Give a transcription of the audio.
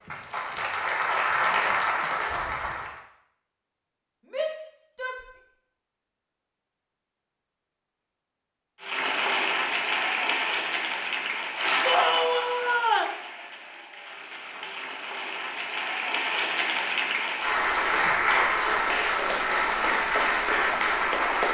Mr. P. Noah!